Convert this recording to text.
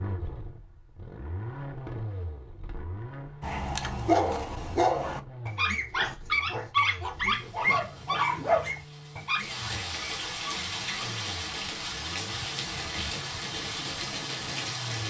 (no speech)